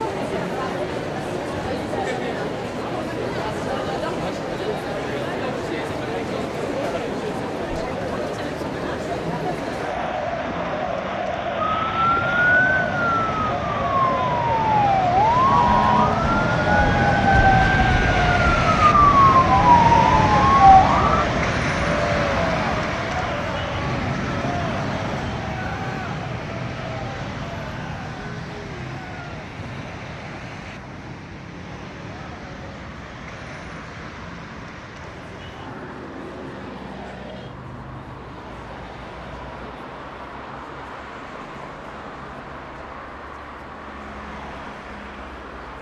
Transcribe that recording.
(no speech)